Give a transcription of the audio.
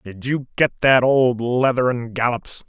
Did you get that old leathern gallops?